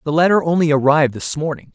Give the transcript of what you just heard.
The letter only arrived this morning.